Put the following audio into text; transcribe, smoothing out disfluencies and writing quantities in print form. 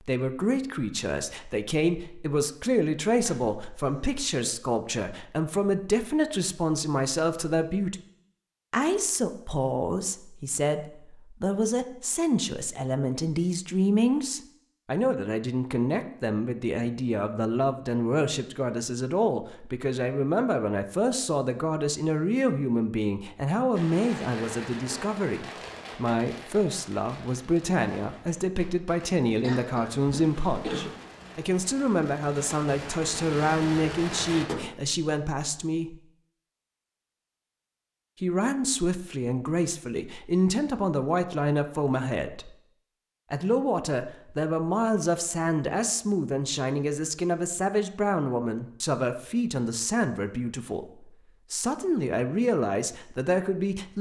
They were great creatures. They came, it was clearly traceable, from picture sculpture and from a definite response in myself to their beauty. "I suppose," he said, "there was a sensuous element in these dreamings." I know that I didn't connect them with the idea of the loved and worshipped goddesses at all, because I remember when I first saw the goddess in a real human being and how amazed I was at the discovery. My first love was Britannia, as depicted by Tenniel in the cartoons in Punch. I can still remember how the sunlight touched her round neck and cheek as she went past me. He ran swiftly and gracefully, intent upon the white line of foam ahead. At low water, there were miles of sand as smooth and shining as the skin of a savage brown woman, so her feet on the sand were beautiful. Suddenly I realized that there could be